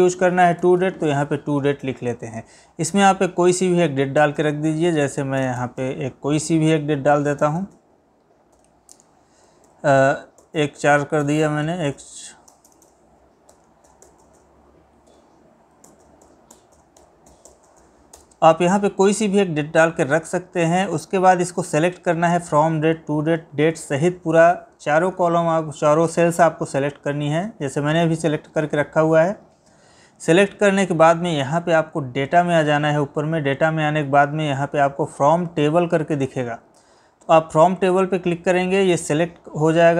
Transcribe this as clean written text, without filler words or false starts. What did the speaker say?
Use करना है to date, तो यहाँ पे टू डेट लिख लेते हैं। इसमें यहाँ पे कोई सी भी एक डेट डाल के रख दीजिए। जैसे मैं यहाँ पे कोई सी भी एक डेट डाल देता हूँ। 1/4 कर दिया मैंने। आप यहाँ पे कोई सी भी एक डेट डाल के रख सकते हैं। उसके बाद इसको सेलेक्ट करना है from date to date, date सहित पूरा चारों कॉलम, आप चारों सेल्स आपको सेलेक्ट करनी है। जैसे मैंने अभी सेलेक्ट करके रखा हुआ है। सेलेक्ट करने के बाद में यहाँ पे आपको डेटा में आ जाना है। ऊपर में डेटा में आने के बाद में यहाँ पे आपको फ्रॉम टेबल करके दिखेगा, तो आप फ्रॉम टेबल पे क्लिक करेंगे, ये सेलेक्ट हो जाएगा।